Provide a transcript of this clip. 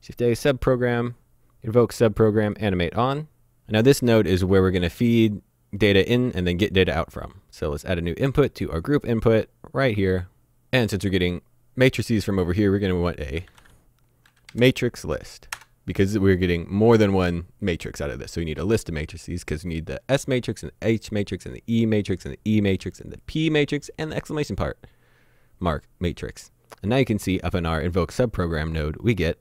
CFDA subprogram, invoke subprogram animate on. Now this node is where we're going to feed data in and then get data out from. So let's add a new input to our group input right here. And since we're getting matrices from over here, we're going to want a matrix list because we're getting more than one matrix out of this. So we need a list of matrices because we need the S matrix and the H matrix and the E matrix and the E matrix and the P matrix and the exclamation mark matrix. And now you can see up in our invoke subprogram node, we get